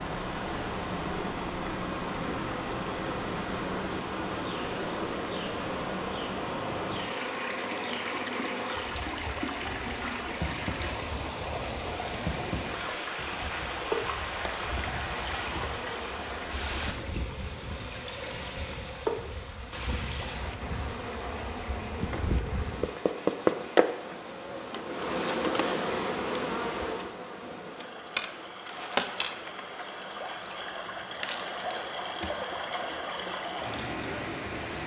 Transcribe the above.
(no speech)